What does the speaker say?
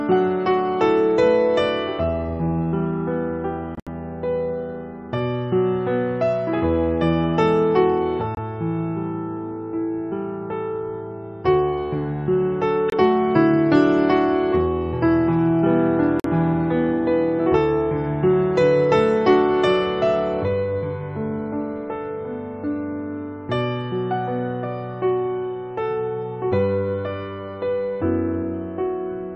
(no speech)